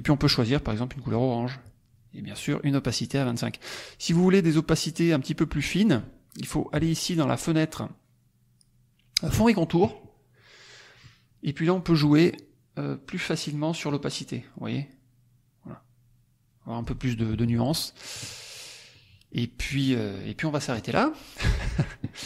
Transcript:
Et puis on peut choisir par exemple une couleur orange. Et bien sûr une opacité à 25. Si vous voulez des opacités un petit peu plus fines, il faut aller ici dans la fenêtre fond et contour. Et puis là on peut jouer plus facilement sur l'opacité. Vous voyez, voilà. Avoir un peu plus de nuances. Et puis on va s'arrêter là.